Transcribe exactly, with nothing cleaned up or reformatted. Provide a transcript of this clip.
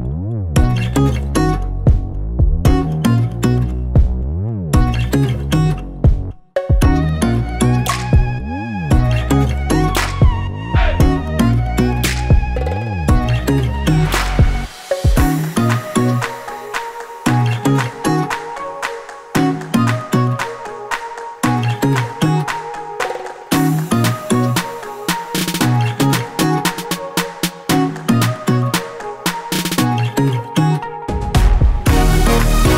(no speech)